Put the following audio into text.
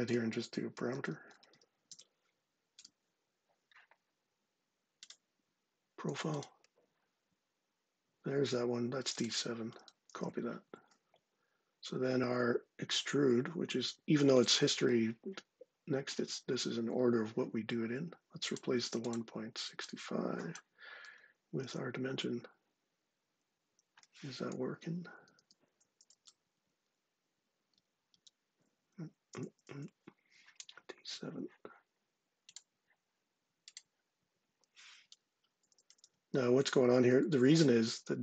here and just do a parameter. Profile. There's that one. That's D7. Copy that. So then our extrude, which is, even though it's history next, this is an order of what we do it in. Let's replace the 1.65 with our dimension. Is that working? D7. Now what's going on here? The reason is that